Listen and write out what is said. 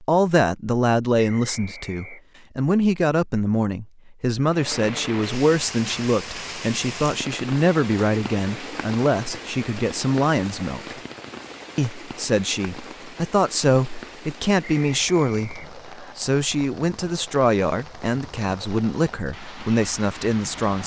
All that the lad lay and listened to, and when he got up in the morning, his mother said she was worse than she looked, and she thought she should never be right again unless she could get some lion's milk. Said she, I thought so. It can't be me, surely. So she went to the straw yard, and the calves wouldn't lick her when they snuffed in the strong